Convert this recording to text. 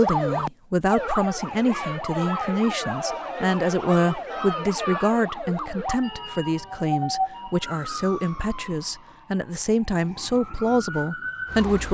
without promising anything to the inclinations, and, as it were, with disregard and contempt for these claims, which are so impetuous, and at the same time so plausible, and which